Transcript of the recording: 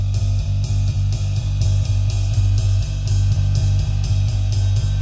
(no speech)